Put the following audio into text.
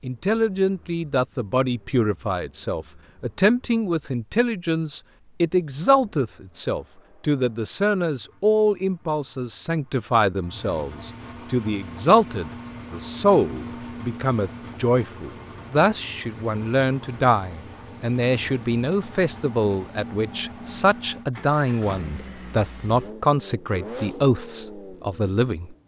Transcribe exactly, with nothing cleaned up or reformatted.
Intelligently doth the body purify itself. Attempting with intelligence, it exalteth itself, to the discerners all impulses sanctify themselves. To the exalted, the soul becometh joyful. Thus should one learn to die, and there should be no festival at which such a dying one doth not consecrate the oaths of the living.